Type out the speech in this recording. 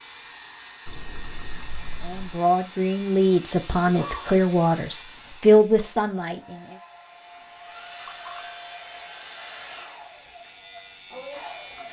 and broad green leaves upon its clear waters, filled with sunlight in it.